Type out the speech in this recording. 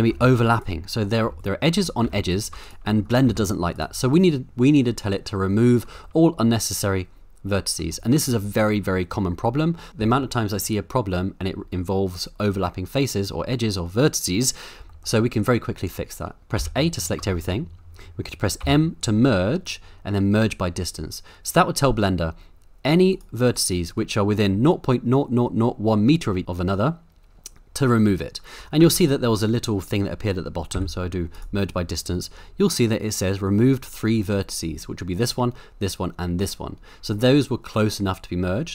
be overlapping. So there are edges on edges, and Blender doesn't like that. So we need to tell it to remove all unnecessary vertices, and this is a very, very common problem. The amount of times I see a problem and it involves overlapping faces or edges or vertices, so we can very quickly fix that. Press A to select everything. We could press M to merge, and then merge by distance. So that would tell Blender any vertices which are within 0.0001 meter of another to remove it. And you'll see that there was a little thing that appeared at the bottom, so I do merge by distance. You'll see that it says removed 3 vertices, which will be this one, and this one. So those were close enough to be merged.